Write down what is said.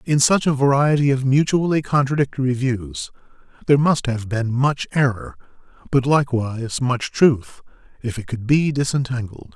In such a variety of mutually contradictory views, there must have been much error, but likewise much truth, if it could be disentangled.